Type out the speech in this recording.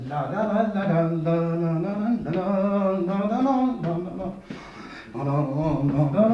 (no speech)